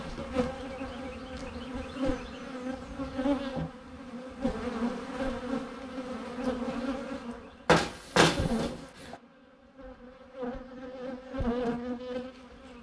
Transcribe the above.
(no speech)